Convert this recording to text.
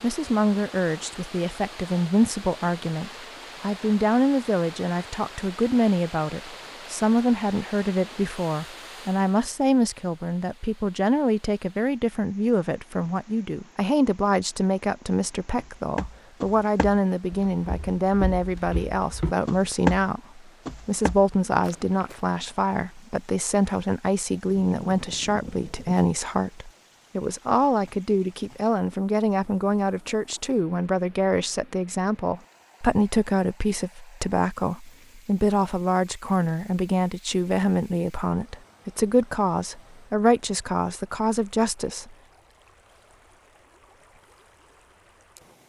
Mrs. Munger urged with the effect of invincible argument. "I've been down in the village, and I've talked to a good many about it. Some of them hadn't heard of it before, and I must say, Miss Kilburn, that people generally take a very different view of it from what you do. I hain't obliged to make up to Mr. Peck, though, for what I done in the beginning by condemning everybody else without mercy now." Mrs. Bolton's eyes did not flash fire, but they sent out an icy gleam that went as sharply to Annie's heart. "It was all I could do to keep Ellen from getting up and going out of church too, when Brother Garish set the example." Putney took out a piece of tobacco and bit off a large corner and began to chew vehemently upon it. "It's a good cause, a righteous cause, the cause of justice.